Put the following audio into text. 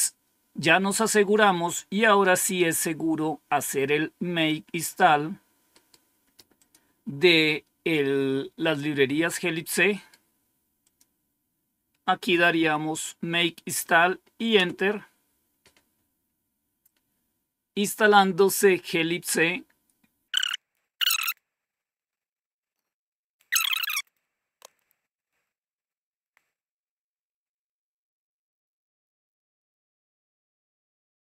ya nos aseguramos y ahora sí es seguro hacer el make install de las librerías Helix-C. Aquí daríamos make install y enter. Instalándose Helix-C.